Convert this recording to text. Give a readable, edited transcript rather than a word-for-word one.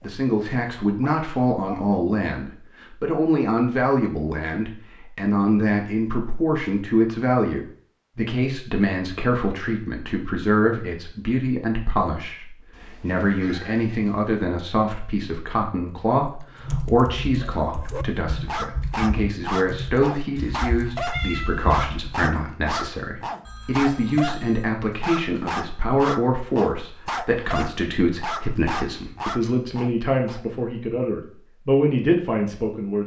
The single tax would not fall on all land, but only on valuable land and on that in proportion to its value. The case demands careful treatment to preserve its beauty and polish. Never use anything other than a soft piece of cotton cloth or cheesecloth to dust it with. In cases where stove heat is used, these precautions are not necessary. It is the use and application of this power or force that constitutes hypnotism. With his lips many times before he could utter it. But when he did find spoken words